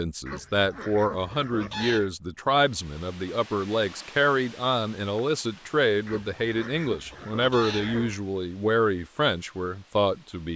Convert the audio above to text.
that for 100 years the tribesmen of the Upper Lakes carried on an illicit trade with the hated English, whenever the usually wary French were thought to be